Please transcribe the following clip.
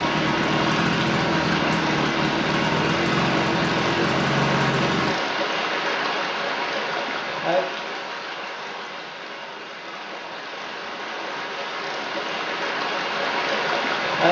(no speech)